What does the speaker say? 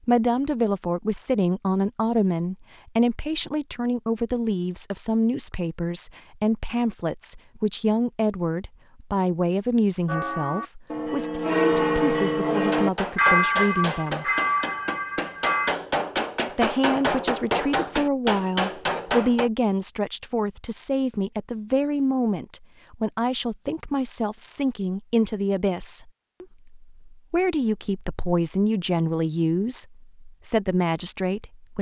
Madame de Villefort was sitting on an ottoman, and impatiently turning over the leaves of some newspapers and pamphlets which young Edward, by way of amusing himself, was tearing to pieces before his mother could finish reading them. The hand which has retreated for a while will be again stretched forth to save me at the very moment when I shall think myself sinking into the abyss." "Where do you keep the poison you generally use?" said the magistrate, with